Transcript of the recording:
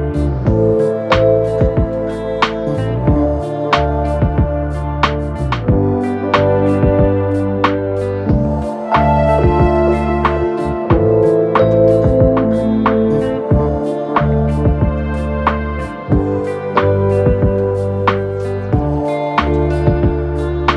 (no speech)